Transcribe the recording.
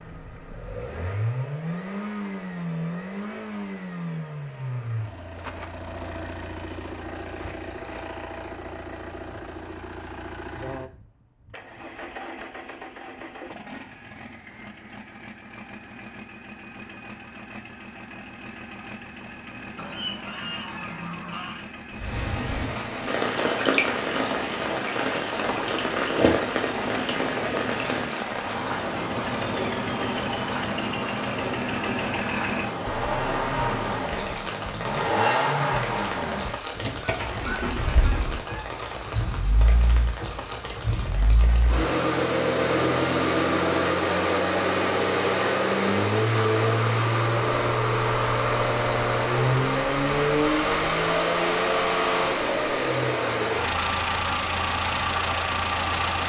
(no speech)